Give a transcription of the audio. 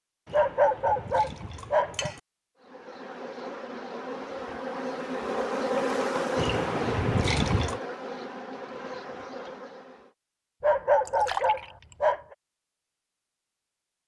(no speech)